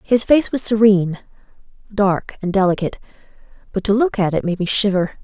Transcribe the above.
His face was serene, dark and delicate, but to look at it made me shiver.